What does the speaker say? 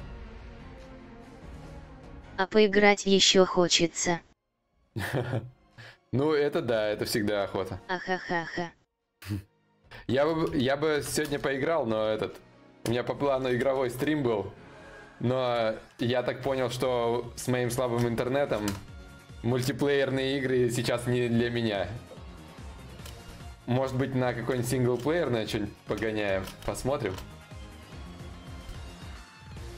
А поиграть еще хочется. Ну, это да, это всегда охота. Ахахаха. Я бы сегодня поиграл, но у меня по плану игровой стрим был. Но я так понял, что с моим слабым интернетом мультиплеерные игры сейчас не для меня. Может быть, на какой-нибудь синглплеерное что-нибудь погоняем, посмотрим.